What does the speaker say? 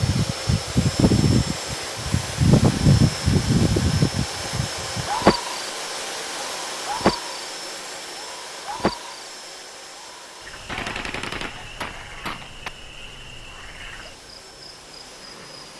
(no speech)